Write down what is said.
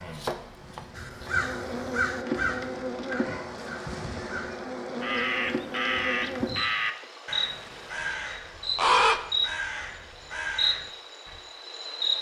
(no speech)